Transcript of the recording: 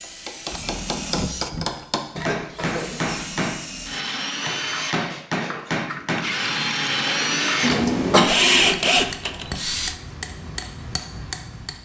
(no speech)